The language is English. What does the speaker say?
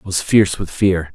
was fierce with fear.